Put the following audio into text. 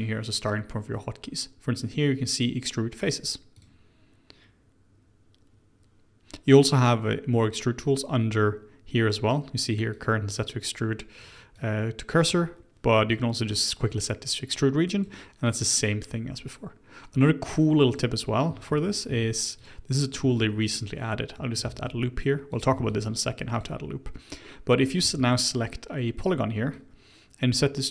here as a starting point for your hotkeys. For instance, here you can see extrude faces. You also have more extrude tools under here as well. You see here current set to extrude to cursor, but you can also just quickly set this to extrude region, and that's the same thing as before. Another cool little tip as well for this is a tool they recently added. I'll just have to add a loop here. We'll talk about this in a second, how to add a loop. But if you now select a polygon here and set this